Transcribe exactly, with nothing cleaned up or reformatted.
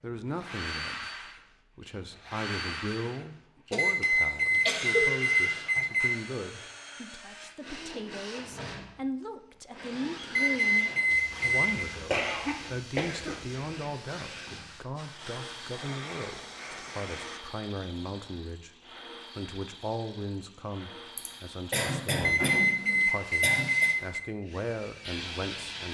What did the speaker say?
There is nothing then which has either the will or the power to oppose this supreme good. He touched the potatoes and looked at the neat room. A while ago, thou deemst it beyond all doubt that God doth govern the world, part of primary mountain ridge, unto which all winds come as unto a storm, parting, asking where and whence and